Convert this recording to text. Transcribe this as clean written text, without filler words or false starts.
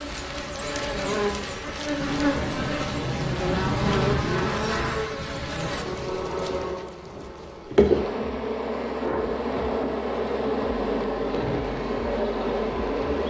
(no speech)